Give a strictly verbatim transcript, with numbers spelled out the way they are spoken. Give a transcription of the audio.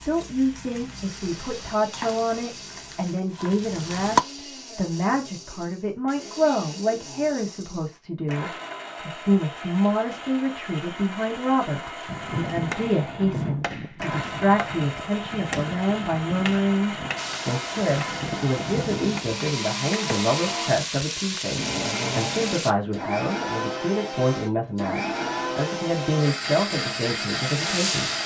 Don't you think if we put tot shell on it and then gave it a rest, the magic part of it might grow like hair is supposed to do? The Phoenix modestly retreated behind Robert, and Andrea hastened to distract the attention of the lamb by murmuring, "Beauclerk will appear to be interested in beholding the lover's test of the T-face, and sympathize with Harold on the critical point in mathematics, as if he had been himself at the same page of education.